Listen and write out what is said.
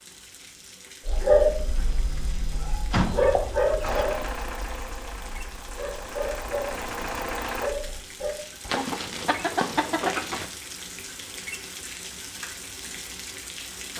(no speech)